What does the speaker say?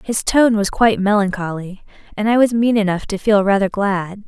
His tone was quite melancholy, and I was mean enough to feel rather glad.